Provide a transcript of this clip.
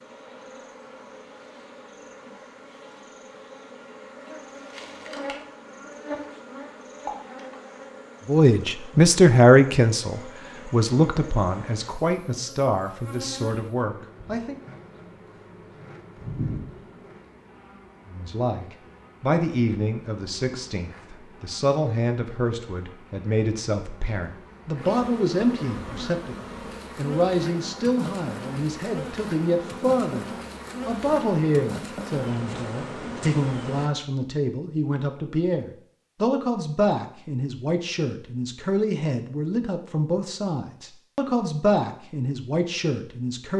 Voyage. Mr. Harry Kinsell was looked upon as quite a star for this sort of work. I think it was like. By the evening of the 16th, the subtle hand of Hurstwood had made itself apparent. The bottle was emptying perceptibly and rising still higher, and his head tilting yet farther. "A bottle here," said Anatole. Taking a glass from the table, he went up to Pierre. Dólokhov's back in his white shirt and his curly head were lit up from both sides. Dólokhov's back in his white shirt and his curly